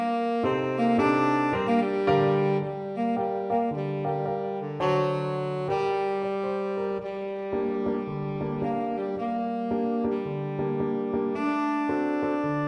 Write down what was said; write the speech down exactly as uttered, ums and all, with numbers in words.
(no speech)